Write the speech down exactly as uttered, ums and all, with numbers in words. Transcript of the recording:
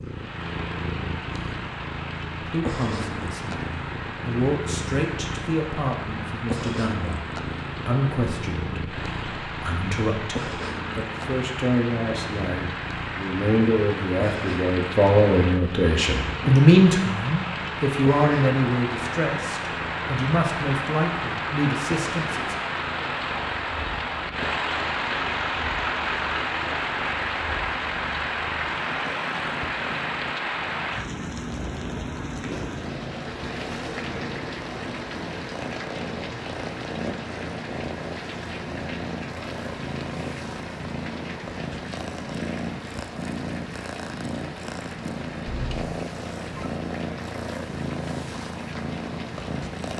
He passed this time and walked straight to the apartments of Mister Dunbar, unquestioned, uninterrupted. At the first turn last night, the remainder of the afternoon follow in rotation. In the meantime, if you are in any way distressed, and you must most likely need assistance,